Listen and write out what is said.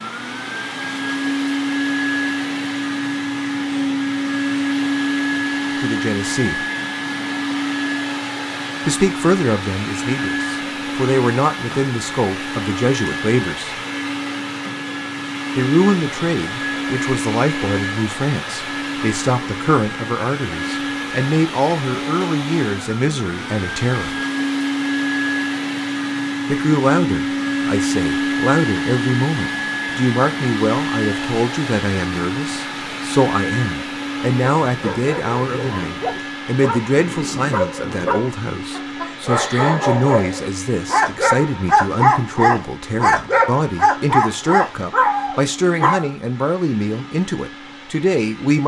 To the Genesee. To speak further of them is needless, for they were not within the scope of the Jesuit labors. They ruined the trade, which was the lifeblood of New France. They stopped the current of her arteries, and made all her early years a misery and a terror. It grew louder, I say, louder every moment. Do you mark me well? I have told you that I am nervous. So I am. And now at the dead hour of the night, amid the dreadful silence of that old house, so strange a noise as this excited me to uncontrollable terror. Body into the stirrup cup by stirring honey and barley meal into it. Today we